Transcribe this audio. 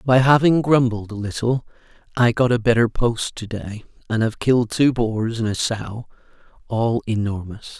By having grumbled a little, I got a better post today, and have killed 2 boars and a sow, all enormous.